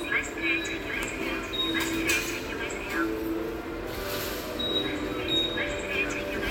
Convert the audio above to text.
(no speech)